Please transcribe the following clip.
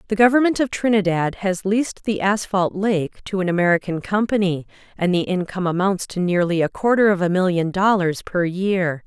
The government of Trinidad has leased the asphalt lake to an American company, and the income amounts to nearly $250,000 per year.